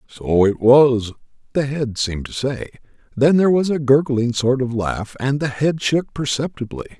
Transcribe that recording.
"So it was," the head seemed to say. Then there was a gurgling sort of laugh, and the head shook perceptibly.